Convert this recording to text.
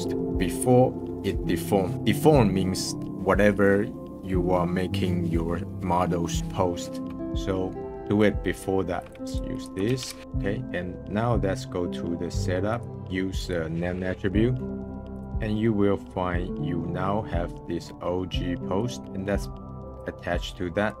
before it deform. Deform means whatever you are making your models post. So do it before that. Let's use this. Okay, and now let's go to the setup. Use a name attribute, and you will find you now have this OG post, and that's attached to that.